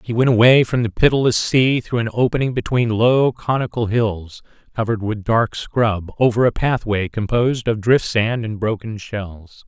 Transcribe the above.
He went away from the pitiless sea through an opening between low conical hills, covered with dark scrub, over a pathway composed of drift sand and broken shells.